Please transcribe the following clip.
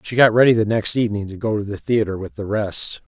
She got ready the next evening to go to the theater with the rest.